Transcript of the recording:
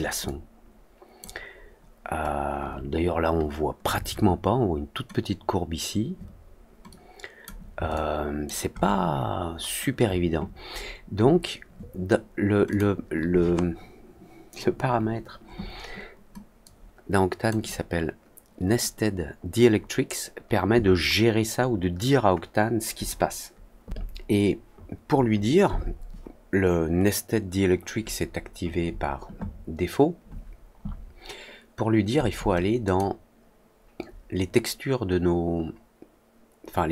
glaçons. D'ailleurs là on voit pratiquement pas, on voit une toute petite courbe ici. C'est pas super évident. Donc le paramètre dans Octane qui s'appelle Nested Dielectrics permet de gérer ça ou de dire à Octane ce qui se passe. Et pour lui dire, le Nested Dielectrics est activé par défaut. Pour lui dire, il faut aller dans les textures de nos...